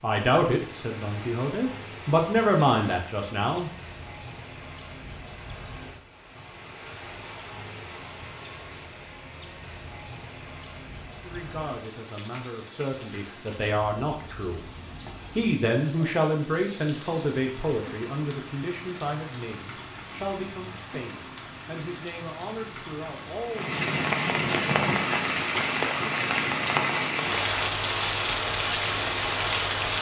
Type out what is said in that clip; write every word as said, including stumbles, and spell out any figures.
"I doubt it," said Don Quixote; "but never mind that just now." Regard it as a matter of certainty that they are not true. He, then, who shall embrace and cultivate poetry under the conditions I have named, shall become famous, and his name honored throughout all...